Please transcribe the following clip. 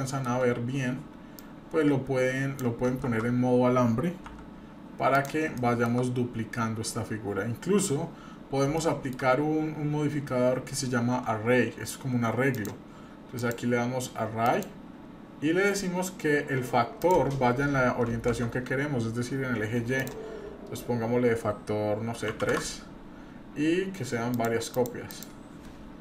alcanzan a ver bien, pues lo pueden poner en modo alambre para que vayamos duplicando esta figura. Incluso podemos aplicar un modificador que se llama array, es como un arreglo. Entonces aquí le damos array y le decimos que el factor vaya en la orientación que queremos, es decir, en el eje Y. Entonces pongámosle de factor, no sé, 3 y que sean varias copias.